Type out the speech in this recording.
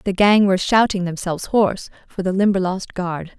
The gang were shouting themselves hoarse for the Limberlost Guard.